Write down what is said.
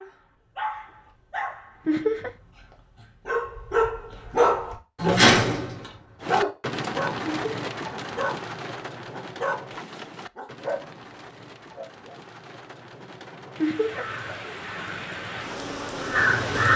(no speech)